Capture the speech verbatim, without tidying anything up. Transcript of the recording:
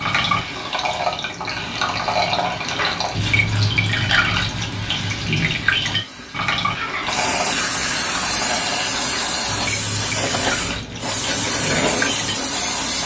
(no speech)